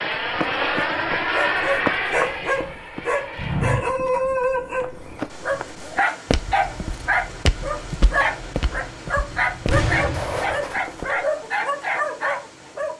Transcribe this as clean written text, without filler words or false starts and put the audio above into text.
(no speech)